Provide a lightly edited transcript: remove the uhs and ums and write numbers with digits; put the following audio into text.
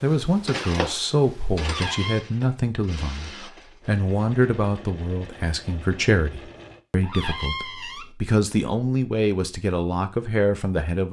There was once a girl so poor that she had nothing to live on, and wandered about the world asking for charity. Very difficult, because the only way was to get a lock of hair from the head of